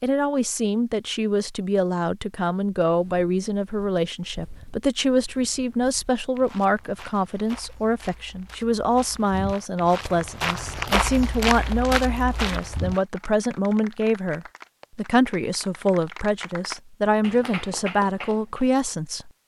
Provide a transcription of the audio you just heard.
It had always seemed that she was to be allowed to come and go by reason of her relationship, but that she was to receive no special mark of confidence or affection. She was all smiles and all pleasantness, and seemed to want no other happiness than what the present moment gave her. The country is so full of prejudice that I am driven to sabbatical quiescence.